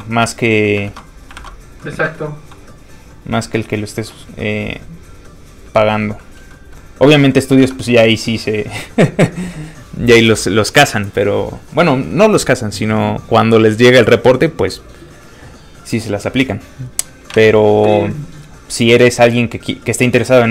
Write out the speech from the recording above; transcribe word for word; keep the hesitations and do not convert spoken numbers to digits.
más que... Exacto. Más que el que lo estés eh, pagando. Obviamente estudios, pues ya ahí sí se... ya ahí los, los cazan, pero... Bueno, no los cazan, sino cuando les llega el reporte, pues sí se las aplican. Pero sí. Si eres alguien que, que esté interesado en